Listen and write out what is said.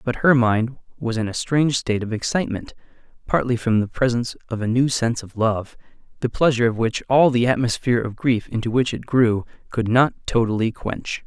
but her mind was in a strange state of excitement, partly from the presence of a new sense of love, the pleasure of which all the atmosphere of grief into which it grew could not totally quench.